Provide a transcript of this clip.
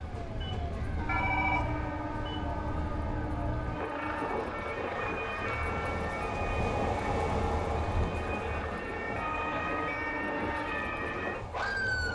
(no speech)